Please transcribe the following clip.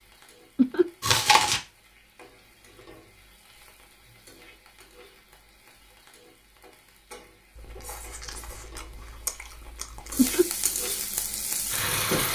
(no speech)